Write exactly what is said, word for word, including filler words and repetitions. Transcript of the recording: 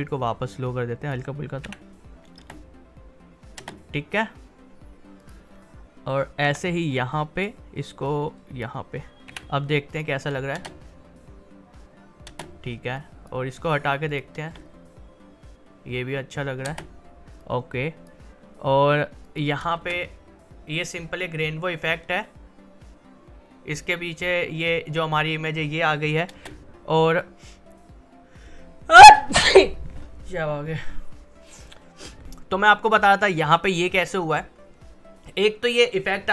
Speed को वापस slow कर देते हैं हल्का फुल्का तो, ठीक है। और ऐसे ही यहाँ पे इसको यहाँ पे अब देखते हैं कैसा लग रहा है, ठीक है। और इसको हटा के देखते हैं, ये भी अच्छा लग रहा है, ओके। और यहाँ पे ये सिंपल एक रेनबो इफ़ेक्ट है, इसके पीछे ये जो हमारी इमेज है ये आ गई है। और क्या आ गया, तो मैं आपको बता रहा था यहाँ पे ये कैसे हुआ है। एक तो ये इफ़ेक्ट